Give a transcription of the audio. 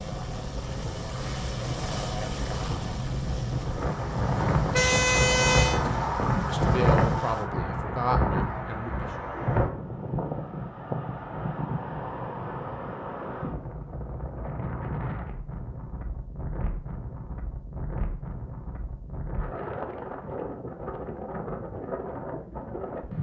Mr. Bill probably forgot me and would be...